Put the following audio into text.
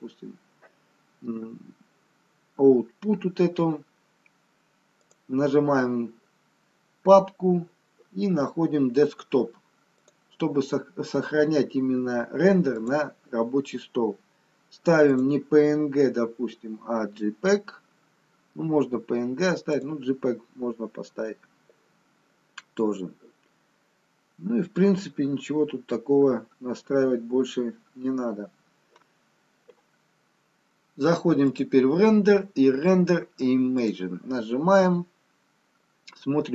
допустим, output вот эту, нажимаем папку и находим desktop, чтобы сохранять именно рендер на рабочий стол. Ставим не PNG, допустим, а JPEG. Ну, можно PNG оставить, ну, JPEG можно поставить тоже. Ну и в принципе ничего тут такого настраивать больше не надо. Заходим теперь в рендер и Render Image. Нажимаем, смотрим.